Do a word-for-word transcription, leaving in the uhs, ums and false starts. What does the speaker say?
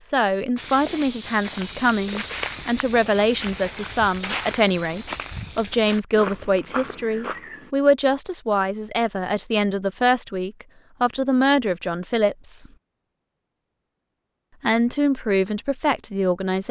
So, in spite of Missus Hanson's coming, and to revelations as to some, at any rate, of James Gilverthwaite's history, we were just as wise as ever at the end of the first week after the murder of John Phillips. And to improve and perfect the organisation,